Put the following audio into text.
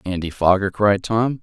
Andy Fogger cried Tom.